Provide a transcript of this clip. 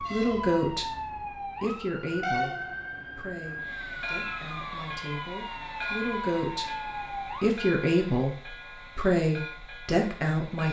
Little goat, if you're able, pray, deck out my table. Little goat, if you're able, pray, deck out my